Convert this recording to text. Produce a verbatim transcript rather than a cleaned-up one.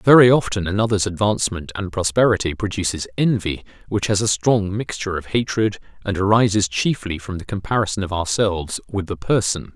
Very often another's advancement and prosperity produces envy, which has a strong mixture of hatred and arises chiefly from the comparison of ourselves with the person.